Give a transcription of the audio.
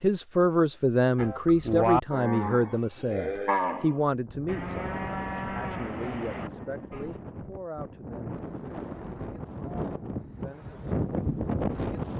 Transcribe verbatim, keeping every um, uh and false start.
His fervors for them increased every time he heard them assailed. He wanted to meet someone, passionately yet respectfully, pour out to them.